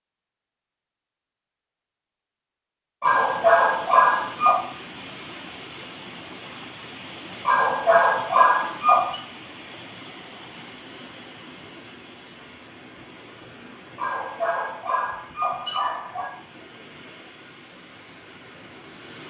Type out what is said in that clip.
(no speech)